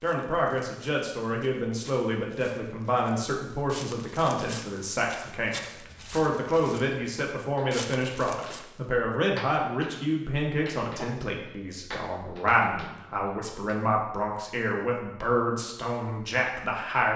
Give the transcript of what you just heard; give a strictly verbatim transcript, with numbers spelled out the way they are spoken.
During the progress of Judd's story, he had been slowly but deftly combining certain portions of the contents of his sack from camp. Toward the close of it, he set before me the finished product, a pair of red-hot, rich-hued pancakes on a tin plate. "He's gone riding," I whisper in my Bronx ear, "with Birdstone Jack, the hired